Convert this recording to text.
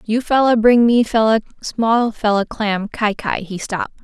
You fella bring me fella small fella clam kai kai, he stopped.